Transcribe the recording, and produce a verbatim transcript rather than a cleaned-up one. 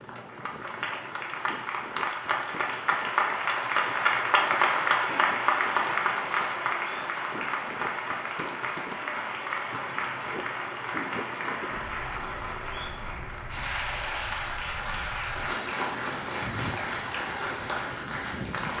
(no speech)